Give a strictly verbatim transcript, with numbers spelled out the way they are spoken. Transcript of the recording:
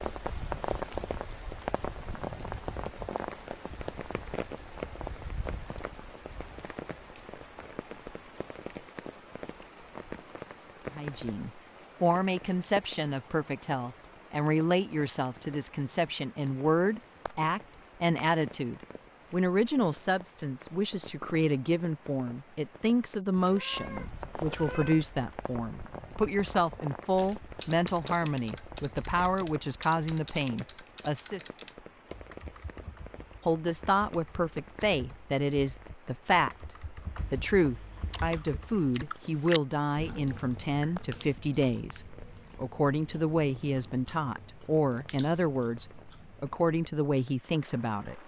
Hygiene. Form a conception of perfect health and relate yourself to this conception in word, act, and attitude. When original substance wishes to create a given form, it thinks of the motions which will produce that form. Put yourself in full mental harmony with the power which is causing the pain. Assist. Hold this thought with perfect faith that it is the fact, the truth. Deprived of food, he will die in from ten to fifty days, according to the way he has been taught, or, in other words, according to the way he thinks about it.